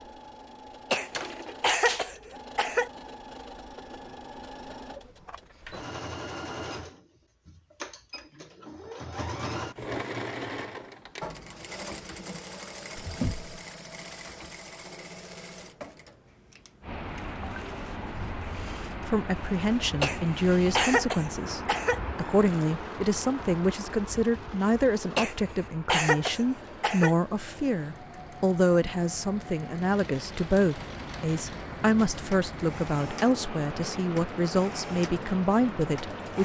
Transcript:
From apprehension of injurious consequences. Accordingly, it is something which is considered neither as an object of inclination nor of fear, although it has something analogous to both, as I must first look about elsewhere to see what results may be combined with it, which